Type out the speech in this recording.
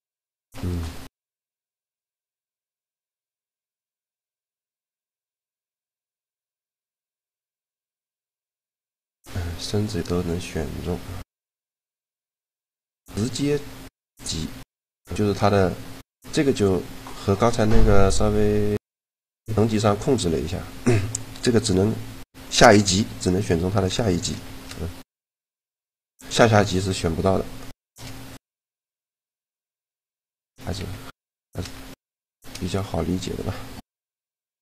甚至都能选中，直接击，就是它的这个就和刚才那个稍微等级上控制了一下，这个只能下一级，只能选中它的下一级，下级是选不到的，还是比较好理解的吧。